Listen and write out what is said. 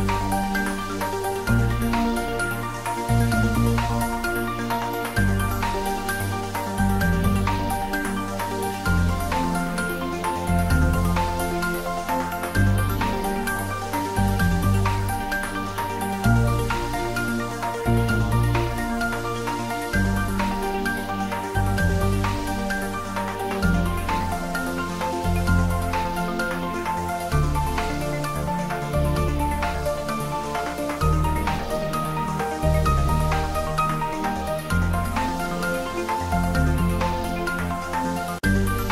(no speech)